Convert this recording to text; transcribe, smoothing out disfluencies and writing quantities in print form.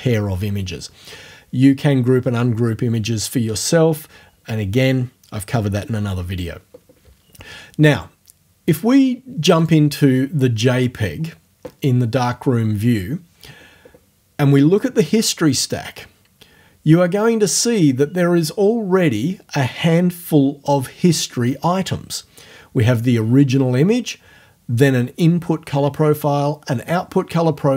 pair of images. You can group and ungroup images for yourself, and again, I've covered that in another video. Now, if we jump into the JPEG in the darkroom view, and we look at the history stack, you are going to see that there is already a handful of history items. We have the original image, then an input color profile, an output color profile,